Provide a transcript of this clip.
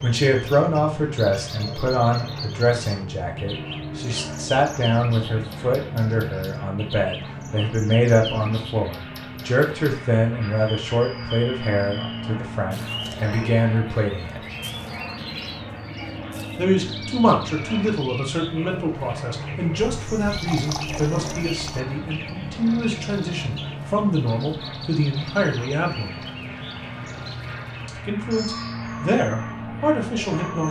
When she had thrown off her dress and put on a dressing jacket, she sat down with her foot under her on the bed that had been made up on the floor, jerked her thin and rather short plait of hair to the front, and began replaiting it. There is too much or too little of a certain mental process, and just for that reason there must be a steady and continuous transition from the normal to the entirely abnormal. Influence there. Artificial hypnosis